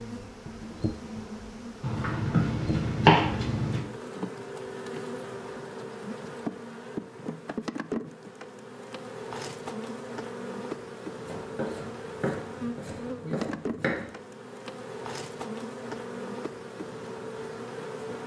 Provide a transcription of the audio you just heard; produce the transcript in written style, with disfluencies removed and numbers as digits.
(no speech)